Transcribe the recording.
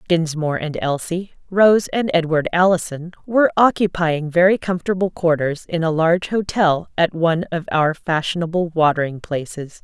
Dinsmore and Elsie, Rose and Edward Allison, were occupying very comfortable quarters in a large hotel at one of our fashionable watering places.